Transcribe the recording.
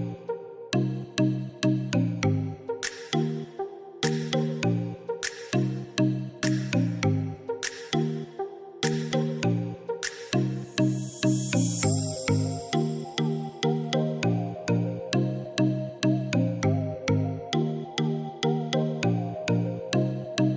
(no speech)